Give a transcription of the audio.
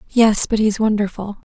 Yes, but he's wonderful.